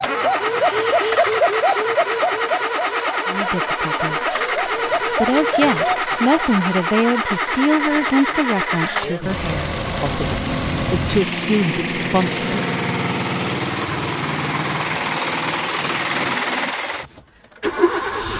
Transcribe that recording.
But as yet, nothing had availed to steel her against the reference to her hair. Of this is to assume the responsibility.